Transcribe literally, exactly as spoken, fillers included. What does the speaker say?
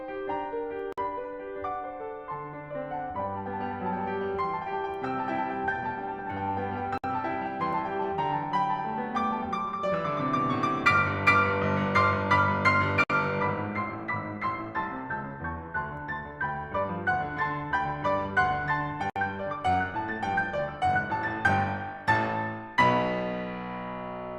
(no speech)